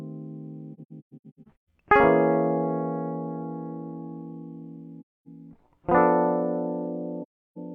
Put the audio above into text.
(no speech)